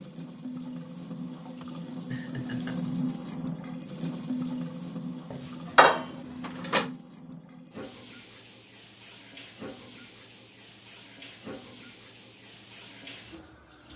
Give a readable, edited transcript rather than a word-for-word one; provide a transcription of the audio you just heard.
(no speech)